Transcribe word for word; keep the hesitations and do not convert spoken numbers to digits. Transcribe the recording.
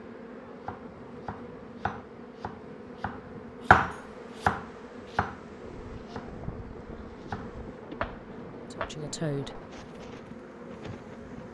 Touching a toad.